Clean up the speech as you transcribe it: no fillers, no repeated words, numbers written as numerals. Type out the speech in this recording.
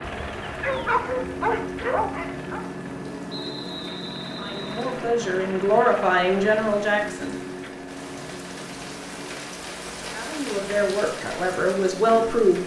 More pleasure in glorifying General Jackson. The value of their work, however, was well proved